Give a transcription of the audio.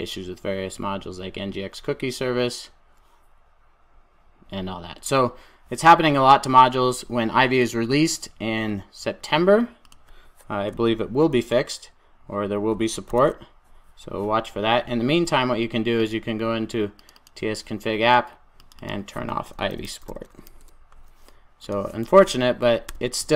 issues with various modules like NGX cookie service and all that. So it's happening a lot to modules. When Ivy is released in September, I believe it will be fixed, or there will be support. So watch for that. In the meantime, what you can do is you can go into tsconfig app and turn off Ivy support. So unfortunate, but it's still